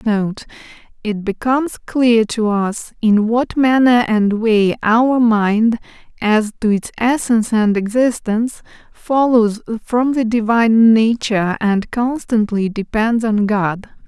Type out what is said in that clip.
Note: it becomes clear to us in what manner and way our mind, as to its essence and existence, follows from the divine nature and constantly depends on God.